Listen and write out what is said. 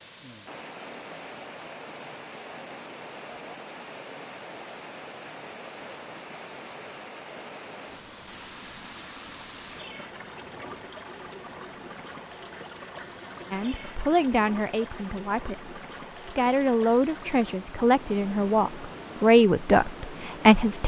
Mm. And, pulling down her apron to wipe it, scattered a load of treasures collected in her walk, grey with dust, and his